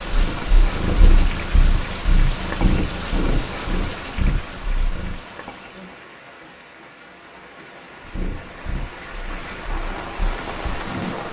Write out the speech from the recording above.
(no speech)